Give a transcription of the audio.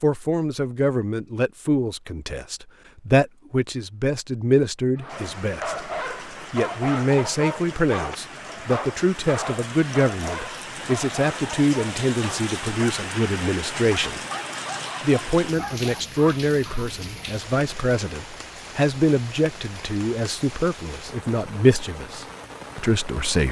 For forms of government let fools contest. That which is best administered is best. Yet we may safely pronounce that the true test of a good government is its aptitude and tendency to produce a good administration. The appointment of an extraordinary person as vice president has been objected to as superfluous, if not mischievous. Interest or safe.